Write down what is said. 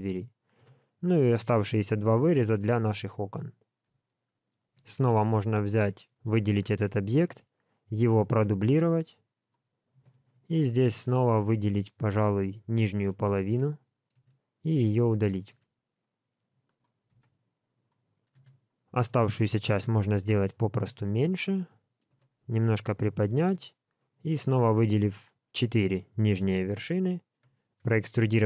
двери. Ну и оставшиеся 2 выреза для наших окон. Снова можно взять, выделить этот объект, его продублировать. И здесь снова выделить, пожалуй, нижнюю половину и ее удалить. Оставшуюся часть можно сделать попросту меньше, немножко приподнять и снова выделив 4 нижние вершины, проэкструдировать